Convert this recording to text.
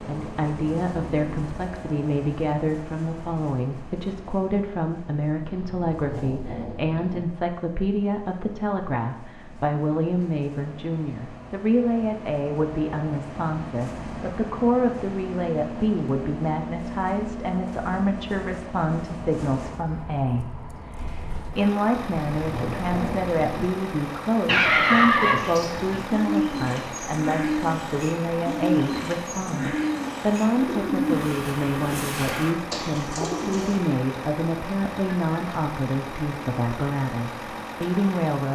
An idea of their complexity may be gathered from the following, which is quoted from American Telegraphy and Encyclopedia of the Telegraph by William Mavor, Jr. The relay at A would be unresponsive, but the core of the relay at B would be magnetized and its armature respond to signals from A. In like manner, if the transmitter at B be closed, turns would flow through similar parts and thus cause the relay at A to respond. The non-technical reader may wonder what use can possibly be made of an apparently non-operative piece of apparatus. Leading railroad